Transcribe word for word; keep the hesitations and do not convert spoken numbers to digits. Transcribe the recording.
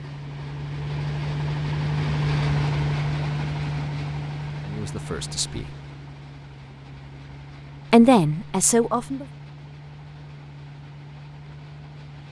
And he was the first to speak. And then, as so often before,